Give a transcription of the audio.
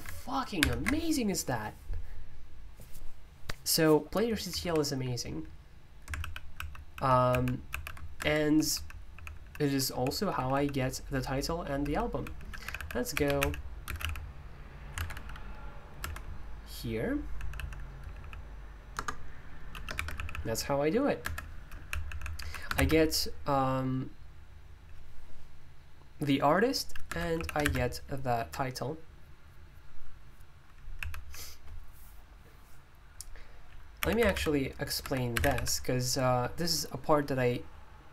fucking amazing is that? So PlayerCTL is amazing. And it is also how I get the title and the album. Let's go here. That's how I do it. I get the artist and I get the title. Let me actually explain this, because this is a part that I